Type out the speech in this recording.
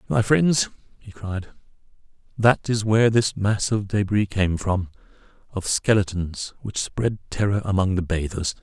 "My friends," he cried, "that is where this mass of debris came from, of skeletons which spread terror among the bathers.